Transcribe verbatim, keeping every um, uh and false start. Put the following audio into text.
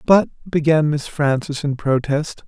But, began Miss Frances in protest,